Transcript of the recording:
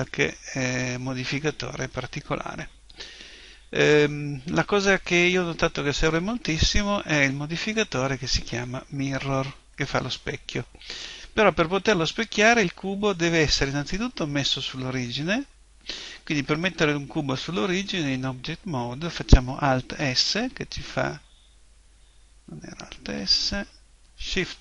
qualche modificatore particolare. La cosa che io ho notato che serve moltissimo è il modificatore che si chiama mirror, che fa lo specchio. Però per poterlo specchiare il cubo deve essere innanzitutto messo sull'origine, quindi per mettere un cubo sull'origine in Object Mode facciamo Alt S che ci fa, non era Alt S, Shift